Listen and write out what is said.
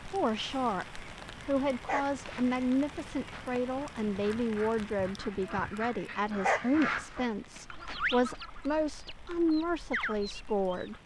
Poor shark, who had caused a magnificent cradle and baby wardrobe to be got ready at his own expense, was most unmercifully scored.